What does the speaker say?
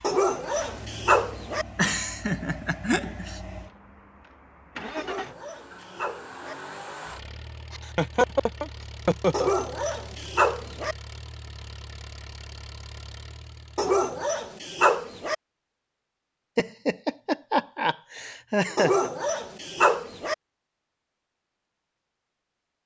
(no speech)